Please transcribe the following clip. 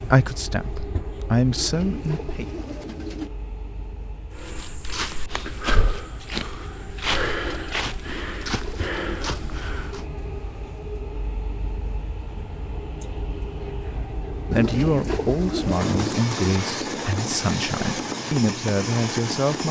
I could stamp. I am so in pain. And you are all smiles and bliss and sunshine. Be an observer as yourself,